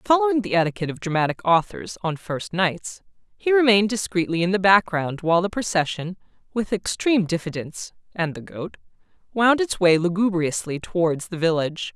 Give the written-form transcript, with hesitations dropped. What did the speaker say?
Following the etiquette of dramatic authors on first nights, he remained discreetly in the background while the procession, with extreme diffidence, and the goat, wound its way lugubriously towards the village.